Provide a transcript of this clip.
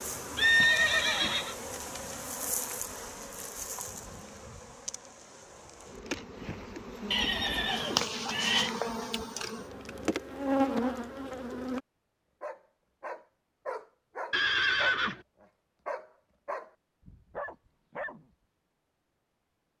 (no speech)